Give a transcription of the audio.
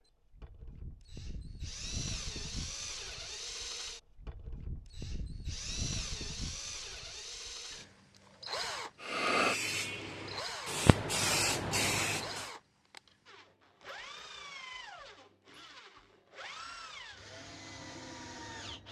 (no speech)